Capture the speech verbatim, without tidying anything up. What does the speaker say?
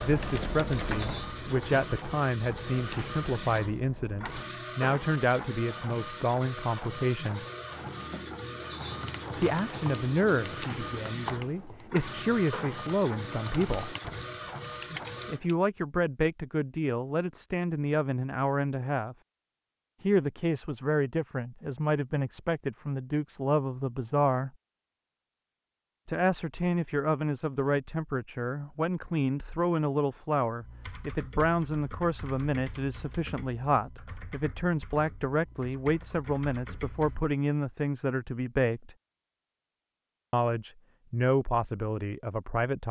This discrepancy, which at the time had seemed to simplify the incident, now turned out to be its most galling complication. "The action of the nerves," he began eagerly, "is curiously slow in some people." "If you like your bread baked a good deal, let it stand in the oven an hour and a half." Here the case was very different, as might have been expected from the Duke's love of the bizarre. To ascertain if your oven is of the right temperature, when cleaned, throw in a little flour. If it browns in the course of a minute, it is sufficiently hot. If it turns black directly, wait several minutes before putting in the things that are to be baked. Knowledge, no possibility of a private